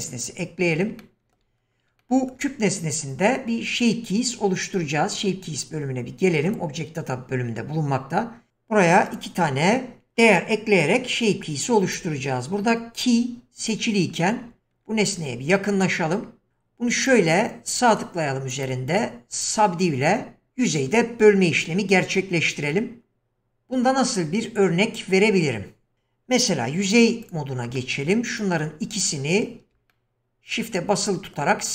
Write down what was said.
nesnesi ekleyelim. Bu küp nesnesinde bir ShapeKeys oluşturacağız. ShapeKeys bölümüne bir gelelim. Object Data bölümünde bulunmakta. Buraya 2 tane değer ekleyerek ShapeKeys'i oluşturacağız. Burada key seçiliyken bu nesneye bir yakınlaşalım. Bunu şöyle sağ tıklayalım üzerinde. Subdiv ile yüzeyde bölme işlemi gerçekleştirelim. Bunda nasıl bir örnek verebilirim? Mesela yüzey moduna geçelim. Şunların ikisini Shift'e basılı tutarak